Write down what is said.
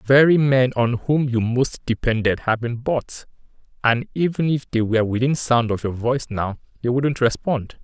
very men on whom you most depended have been bought. And even if they were within sound of your voice now, they wouldn't respond.